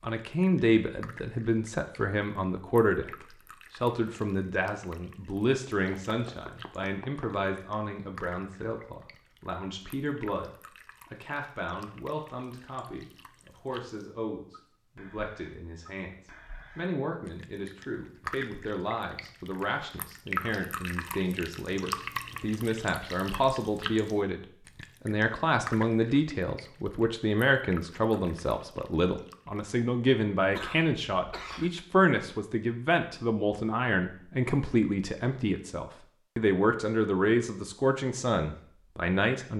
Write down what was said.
on a cane daybed that had been set for him on the quarterdeck, sheltered from the dazzling, blistering sunshine by an improvised awning of brown sailcloth, lounged Peter Blood, a calf-bound, well-thumbed copy of Horace's Odes, neglected in his hands. Many workmen, it is true, paid with their lives for the rashness inherent in these dangerous labors. These mishaps are impossible to be avoided, and they are classed among the details with which the Americans trouble themselves but little. On a signal given by a cannon shot, each furnace was to give vent to the molten iron and completely to empty itself. They worked under the rays of the scorching sun, by night under